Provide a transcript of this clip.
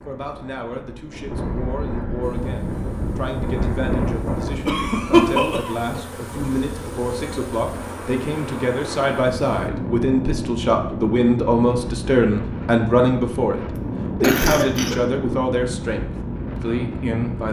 For about an hour, the two ships wore and wore again, trying to get advantage of the position, until at last, a few minutes before 6 o'clock, they came together side by side, within pistol shot, the wind almost astern, and running before it. They pounded each other with all their strength, flee in by